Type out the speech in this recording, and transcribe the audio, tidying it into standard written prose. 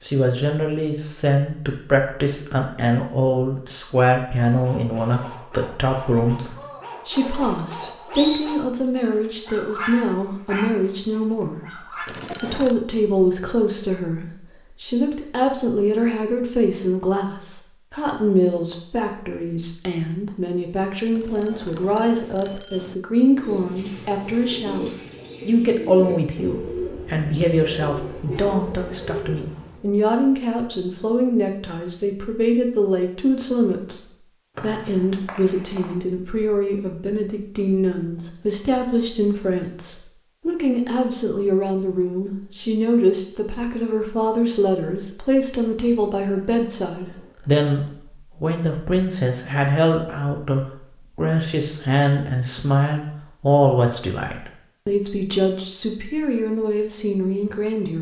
She was generally sent to practice on an old square piano in one of the top rooms. She paused, thinking of the marriage that was now a marriage no more. The toilet table was close to her. She looked absently at her haggard face in the glass. Cotton mills, factories, and manufacturing plants would rise up as the green corn after a shower. You get along with you and behave yourself. Don't talk stuff to me. In yachting caps and flowing neckties, they pervaded the lake to its limits. That end was attained in a priory of Benedictine nuns, established in France. Looking absently around the room, she noticed the packet of her father's letters placed on the table by her bedside. Then, when the princess had held out a gracious hand and smiled, all was delight. They'd be judged superior in the way of scenery and grandeur.